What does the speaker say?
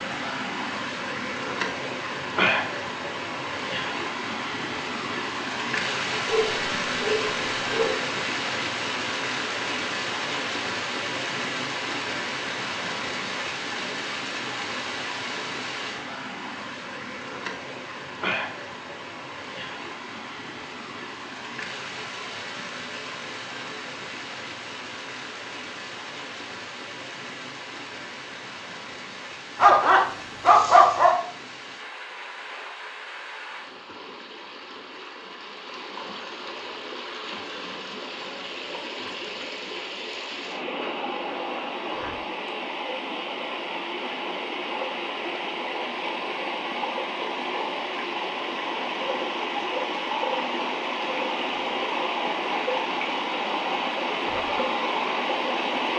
(no speech)